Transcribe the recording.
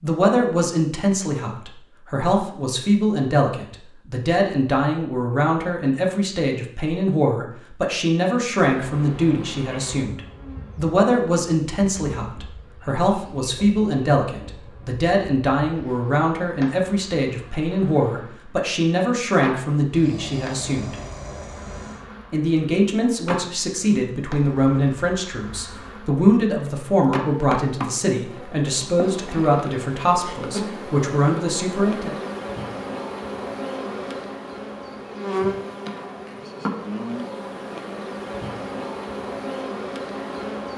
The weather was intensely hot. Her health was feeble and delicate. The dead and dying were around her in every stage of pain and horror, but she never shrank from the duty she had assumed. The weather was intensely hot. Her health was feeble and delicate. The dead and dying were around her in every stage of pain and horror, but she never shrank from the duty she had assumed. In the engagements which succeeded between the Roman and French troops, the wounded of the former were brought into the city and disposed throughout the different hospitals, which were under the superintendence.